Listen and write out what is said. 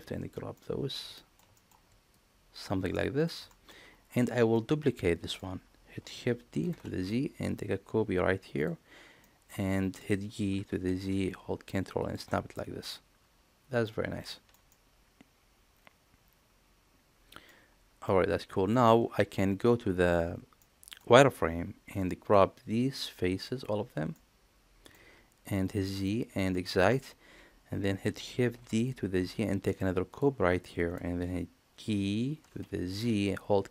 and grab those, something like this, and I will duplicate this one. Hit Shift D to the Z and take a copy right here, and hit G to the Z, hold Ctrl and snap it like this. That's very nice. Alright, that's cool. Now I can go to the wireframe and grab these faces, all of them, and hit Z and excite, and then hit Shift D to the Z and take another copy right here, and then hit G to the Z, hold